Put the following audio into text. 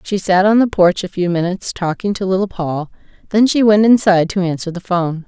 She sat on the porch a few minutes talking to little Paul, then she went inside to answer the phone.